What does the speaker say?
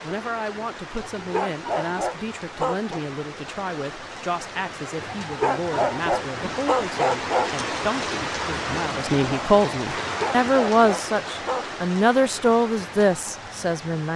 Whenever I want to put something in and ask Dietrich to lend me a little to try with, Joss acts as if he were the lord and master of the whole world, and Donkey is now the name he calls me. Never was such another stove as this, says Midnight.